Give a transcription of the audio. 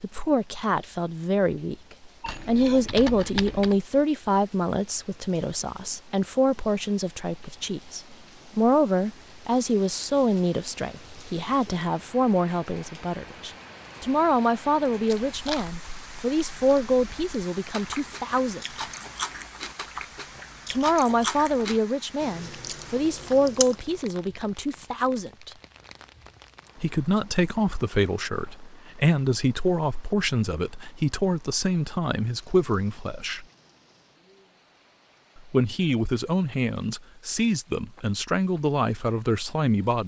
The poor cat felt very weak, and he was able to eat only 35 mullets with tomato sauce and 4 portions of tripe with cheese. Moreover, as he was so in need of strength, he had to have 4 more helpings of butterfish. "Tomorrow my father will be a rich man, for these 4 gold pieces will become 2,000. Tomorrow my father will be a rich man, for these 4 gold pieces will become 2,000. He could not take off the fatal shirt, and as he tore off portions of it, he tore at the same time his quivering flesh. When he with his own hands seized them and strangled the life out of their slimy bodies,